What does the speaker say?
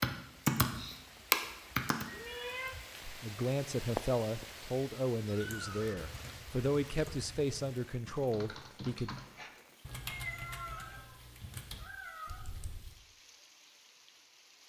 A glance at Hethella told Owen that it was there, for though he kept his face under control, he could...